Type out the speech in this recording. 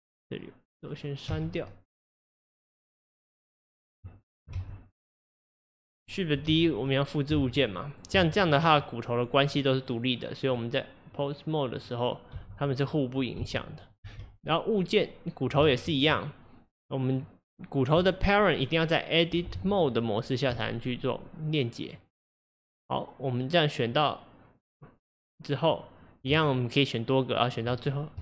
这里我先删掉。Shift D 我们要复制物件嘛，这样的话骨头的关系都是独立的，所以我们在 Pose Mode 的时候，它们是互不影响的。然后物件骨头也是一样，我们骨头的 Parent 一定要在 Edit Mode 的模式下才能去做链接。好，我们这样选到之后，一样我们可以选多个，然后选到最后